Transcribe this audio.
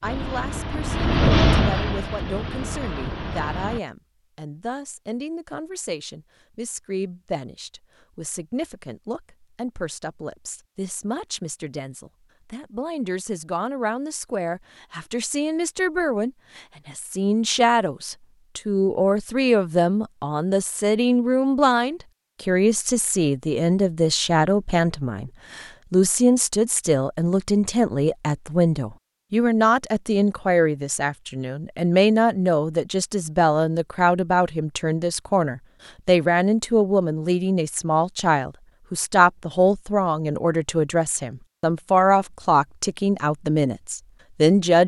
I'm the last person to meddle with what don't concern me, that I am. And thus, ending the conversation, Miss Greeb vanished, with significant look and pursed-up lips. This much, Mr. Denzil. That Blinders has gone around the square after seeing Mr. Berwin, and has seen shadows, 2 or 3 of them on the sitting-room blind. Curious to see the end of this shadow pantomime, Lucien stood still and looked intently at the window. You were not at the inquiry this afternoon, and may not know that just as Bella and the crowd about him turned this corner, they ran into a woman leading a small child, who stopped the whole throng in order to address him, some far-off clock ticking out the minutes. Then Judge